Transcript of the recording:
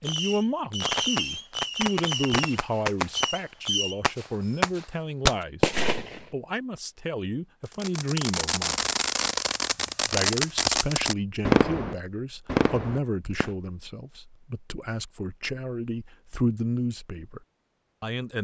And you a mom, too. You wouldn't believe how I respect you, Alosha, for never telling lies. Oh, I must tell you a funny dream of mine. Beggars, especially genteel beggars, ought never to show themselves, but to ask for charity through the newspaper.